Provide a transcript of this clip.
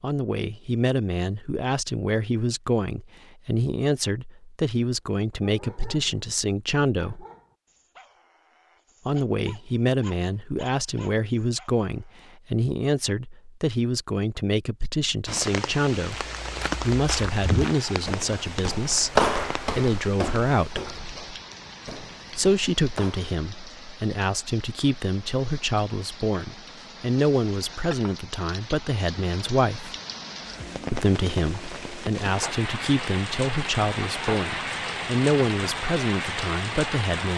On the way, he met a man who asked him where he was going, and he answered that he was going to make a petition to sing Chando. On the way, he met a man who asked him where he was going, and he answered that he was going to make a petition to sing Chando. He must have had witnesses in such a business, and they drove her out. So she took them to him, and asked him to keep them till her child was born, and no one was present at the time but the headman's wife. Took them to him, and asked him to keep them till her child was born, and no one was present at the time but the headman's wife.